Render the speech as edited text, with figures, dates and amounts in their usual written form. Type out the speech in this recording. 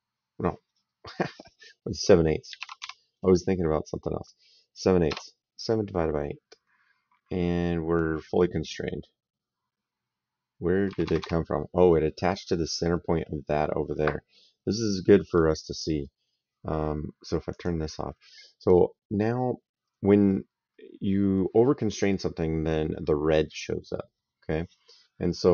No. What's 7/8? I was thinking about something else. 7/8. 7 divided by 8. And we're fully constrained. Where did it come from? Oh, it attached to the center point of that over there. This is good for us to see. So if I turn this off. So now when you over constrain something, then the red shows up. Okay. And so